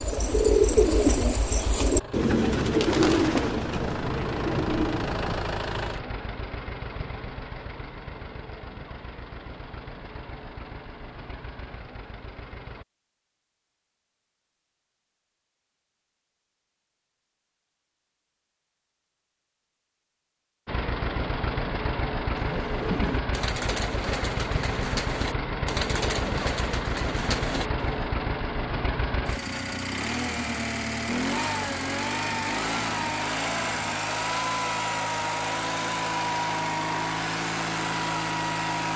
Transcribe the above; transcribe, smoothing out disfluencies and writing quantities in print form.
(no speech)